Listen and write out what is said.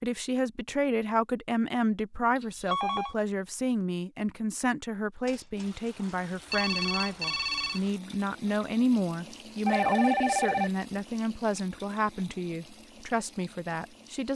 But if she has betrayed it, how could M.M. deprive herself of the pleasure of seeing me, and consent to her place being taken by her friend and rival? Need not know any more. You may only be certain that nothing unpleasant will happen to you. Trust me for that. She does